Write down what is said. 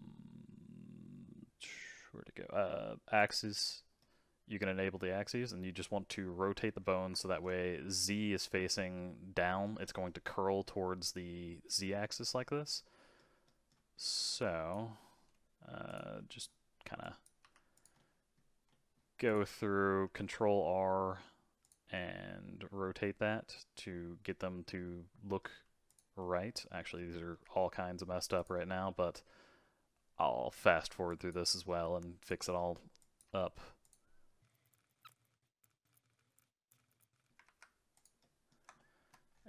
where to go? Axes. You can enable the axes, and you just want to rotate the bone so that way Z is facing down. It's going to curl towards the Z axis like this. So just kind of go through Control R and rotate that to get them to look right. Actually, these are all kinds of messed up right now, but I'll fast forward through this as well and fix it all up.